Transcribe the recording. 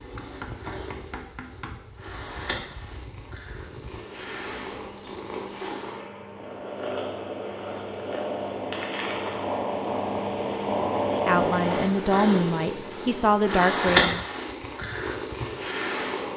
Outline in the dull moonlight, he saw the dark grating.